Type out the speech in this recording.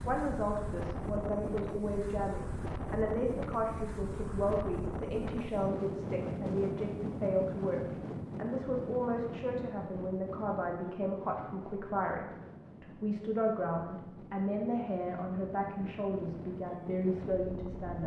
One result of this was that it was always jamming, and unless the cartridge was hit well greased, the empty shell would stick and the ejector fail to work, and this was almost sure to happen when the carbine became hot from quick firing. We stood our ground, and then the hair on her back and shoulders began very slowly to stand up.